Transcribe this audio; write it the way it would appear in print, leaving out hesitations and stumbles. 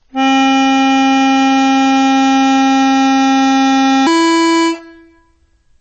(no speech)